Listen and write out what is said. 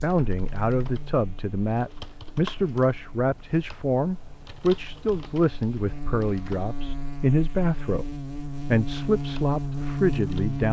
Bounding out of the tub to the mat, Mr. Brush wrapped his form, which still glistened with pearly drops, in his bathrobe, and slip-slopped frigidly down